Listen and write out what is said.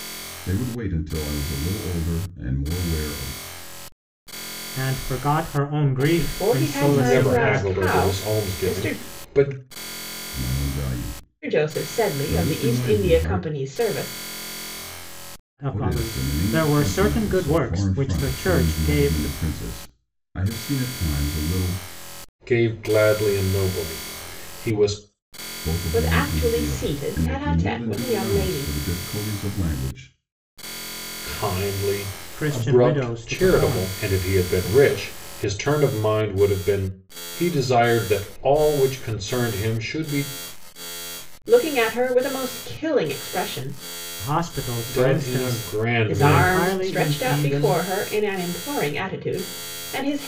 They would wait until I was a little older and more aware of it. And forgot her own grief. Or he had never haggled over his almsgiving. But my own value. Mr. Joseph Sedley of the East India Company's service. There were certain good works which the church gave the princess. I have seen at times a little gave gladly and nobly. He was actually seated tête-à-tête with a young lady. For the difficulties of language. Kindly, Christian abrupt, charitable, and if he had been rich, his turn of mind would have been, he desired that all which concerned him should be. Looking at her with a most killing expression. Hospitals, for instance, his arms stretched out before her in an imploring attitude, and his